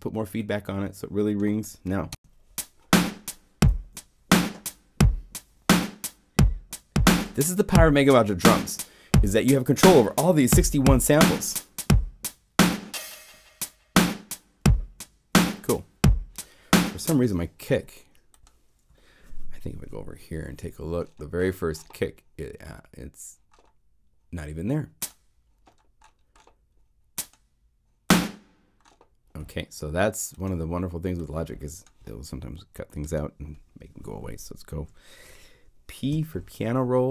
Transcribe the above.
put more feedback on it so it really rings now. This is the power of Mega Logic drums, is that you have control over all these 61 samples. Cool. For some reason my kick, I think if I go over here and take a look, the very first kick, it's not even there. Okay, so that's one of the wonderful things with Logic, is they'll sometimes cut things out and make them go away. So let's go P for piano roll.